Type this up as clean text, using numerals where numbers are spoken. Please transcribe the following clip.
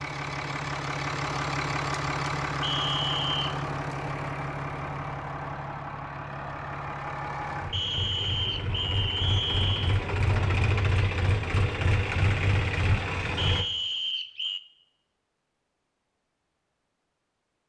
(no speech)